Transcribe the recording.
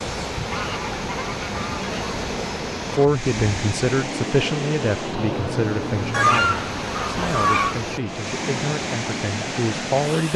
Before he had been considered sufficiently adept to be considered a finished scholar, smiled at the conceit of the ignorant African who was already